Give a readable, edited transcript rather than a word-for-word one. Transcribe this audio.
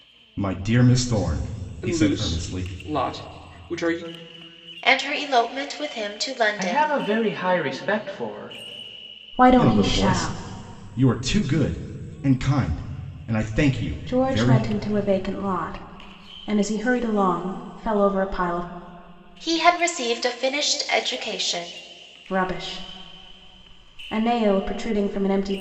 My dear Miss Thorne, he said earnestly. Lot. Which are you? And her elopement with him to London. I have a very high respect for... Why don't you shut up? You are too good and kind, and I thank you. George led him to a vacant lot, and as he hurried along, fell over a pile of... He had received a finished education. Rubbish. A nail protruding from an empty